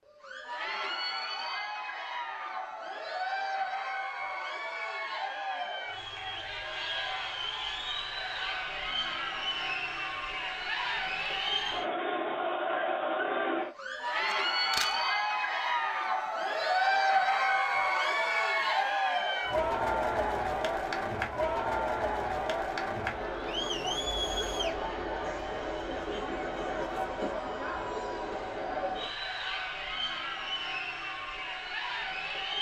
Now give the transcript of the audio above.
(no speech)